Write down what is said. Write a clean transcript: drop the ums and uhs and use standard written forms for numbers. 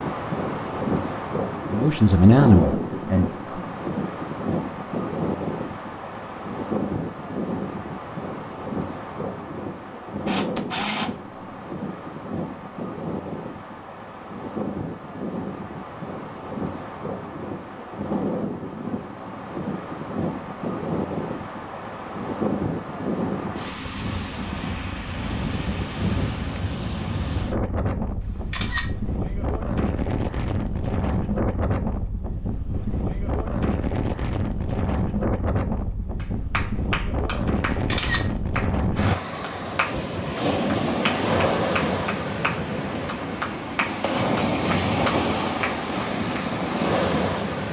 Emotions of an animal, and